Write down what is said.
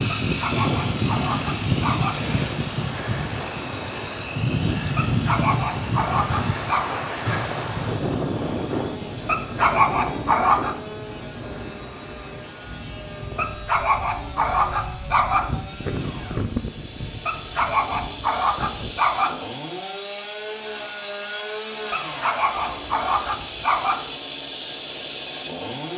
(no speech)